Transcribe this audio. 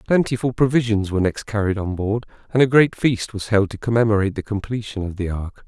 Plentiful provisions were next carried on board, and a great feast was held to commemorate the completion of the ark.